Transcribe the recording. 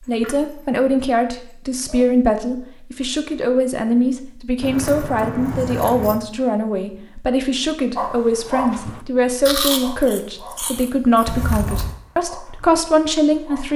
Later, when Odin carried the spear in battle, if he shook it over his enemies, they became so frightened that they all wanted to run away. But if he shook it over his friends, they were so full of courage that they could not be conquered. First, it cost 1 shilling and 3